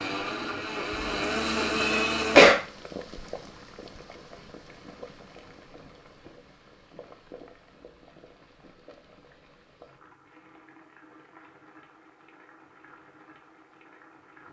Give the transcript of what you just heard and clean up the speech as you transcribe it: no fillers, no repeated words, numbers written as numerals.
(no speech)